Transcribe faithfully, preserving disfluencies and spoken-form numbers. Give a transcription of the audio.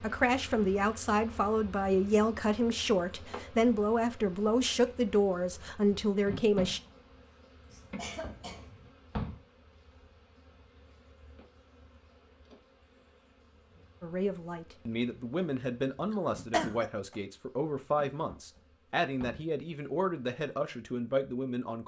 A crash from the outside, followed by a yell, cut him short. Then blow after blow shook the doors, until there came a sh a ray of light. Me that the women had been unmolested at the White House gates for over five months, adding that he had even ordered the head usher to invite the women on